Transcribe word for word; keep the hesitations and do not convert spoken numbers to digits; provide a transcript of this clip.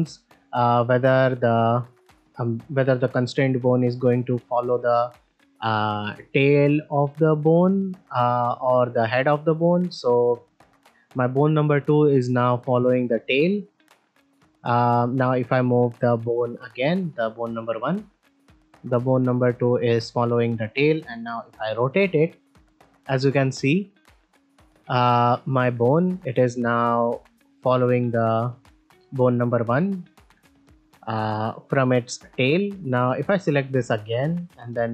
uh, whether the um, whether the constrained bone is going to follow the uh, tail of the bone uh, or the head of the bone. So my bone number two is now following the tail. Um, now if I move the bone again, the bone number one, the bone number two is following the tail, and now if I rotate it, as you can see, uh, my bone, it is now following the bone number one uh, from its tail. Now if I select this again and then